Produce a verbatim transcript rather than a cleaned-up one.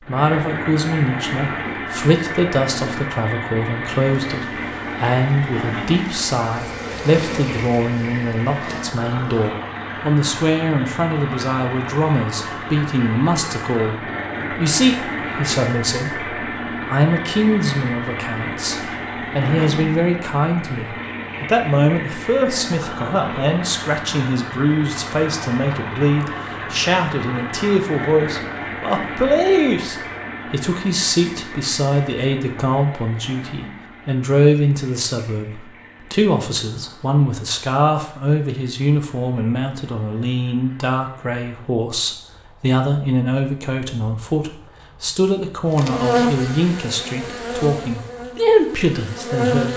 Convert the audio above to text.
Mar a bheith Cuasaimh Mhúisne flicked the dust off the clavichord and closed it, and, with a deep sigh, left the drawing-room and locked its main door. On the square in front of the bazaar were drummers, beating the muster call. "You see," he suddenly said, "I am a kinsman of the Count's, and he has been very kind to me." At that moment the first smith got up, and, scratching his bruised face to make it bleed, shouted in a tearful voice, "The police!" He took his seat beside the aide-de-camp on duty, and drove into the suburb. Two officers, one with a scarf over his uniform and mounted on a lean, dark-grey horse, the other in an overcoat and on foot, stood at the corner of Ilyinka Street talking. "The impudence!" they heard